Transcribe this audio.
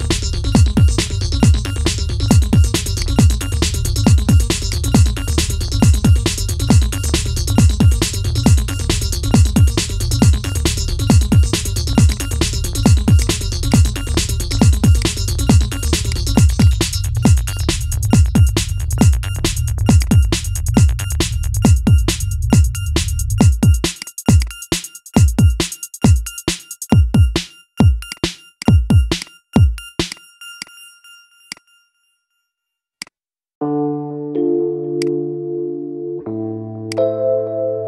(no speech)